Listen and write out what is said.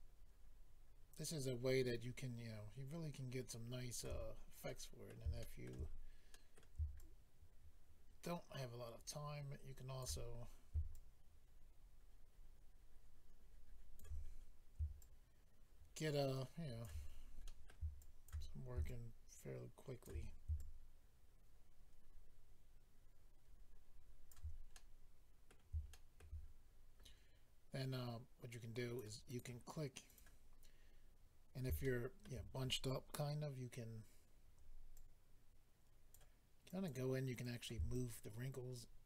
this is a way that you can, you really can get some nice effects for it. And if you don't have a lot of time, you can also get some working fairly quickly. Then what you can do is you can click, and if you're bunched up kind of, you can kind of go in, you can actually move the wrinkles